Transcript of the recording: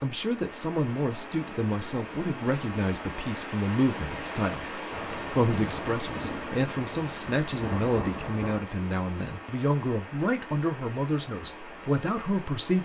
I'm sure that someone more astute than myself would have recognized the piece from the movement and style, from his expressions, and from some snatches of melody coming out of him now and then. The young girl, right under her mother's nose, without her perceiving